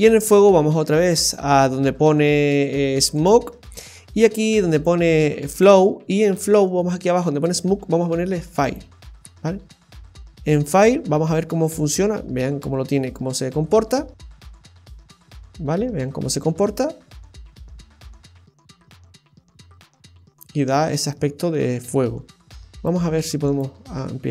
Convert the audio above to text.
Y en el fuego vamos otra vez a donde pone Smoke. Y aquí donde pone Flow. Y en Flow vamos aquí abajo donde pone Smoke. Vamos a ponerle Fire, ¿vale? En Fire vamos a ver cómo funciona. Vean cómo lo tiene, cómo se comporta, ¿vale? Vean cómo se comporta. Y da ese aspecto de fuego. Vamos a ver si podemos ampliar.